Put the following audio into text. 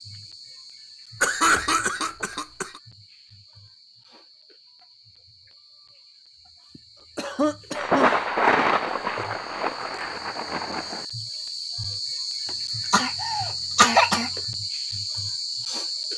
(no speech)